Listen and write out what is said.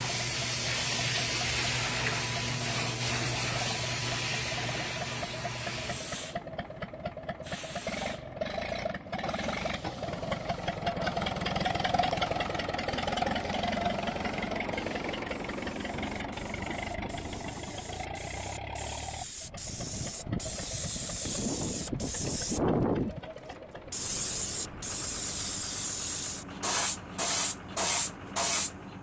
(no speech)